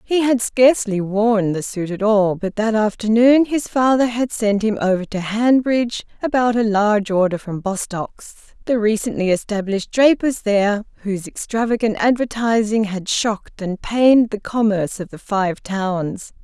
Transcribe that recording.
He had scarcely worn the suit at all, but that afternoon his father had sent him over to Hanbridge about a large order from Bostock's, the recently established drapers there, whose extravagant advertising had shocked and pained the commerce of the 5 Towns.